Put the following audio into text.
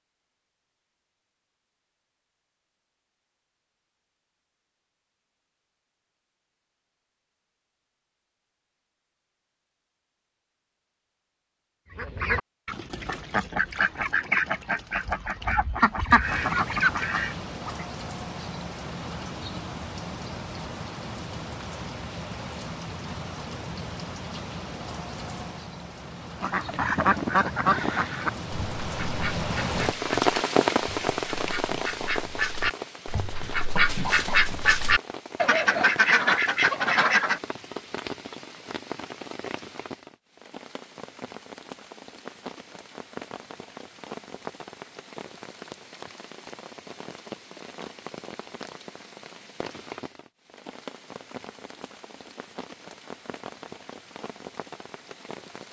(no speech)